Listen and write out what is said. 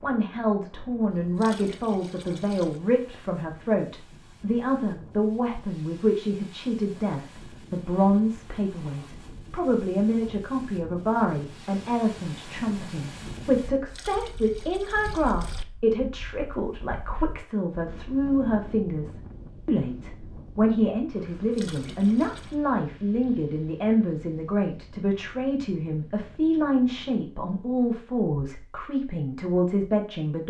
One held torn and ragged folds of the veil ripped from her throat, the other the weapon with which she had cheated death, the bronze paperweight, probably a miniature copy of Robari, an elephant trumpeting. With success within her grasp, it had trickled like quicksilver through her fingers. Too late. When he entered his living room, enough life lingered in the embers in the grate to betray to him a feline shape on all fours, creeping towards his bedchamber door.